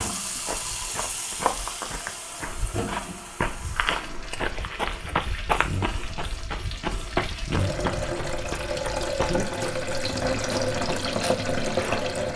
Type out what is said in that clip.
(no speech)